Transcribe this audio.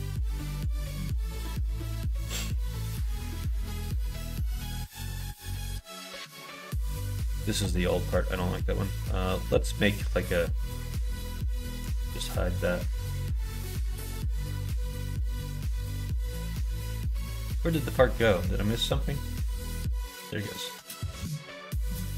This is the old part. I don't like that one. Let's make like a, just hide that. Where did the part go? Did I miss something? There it goes.